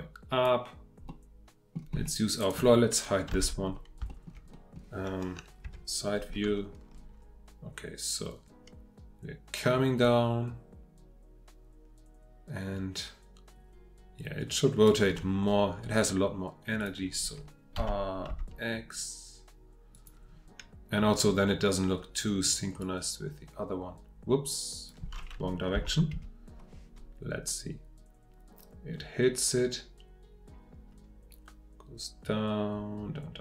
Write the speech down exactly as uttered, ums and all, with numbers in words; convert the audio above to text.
up. Let's use our floor. Let's hide this one. Um, side view. Okay, so we're coming down, and yeah, it should rotate more. It has a lot more energy, so R X, and also then it doesn't look too synchronized with the other one. Whoops, wrong direction. Let's see. It hits it, goes down, down, down.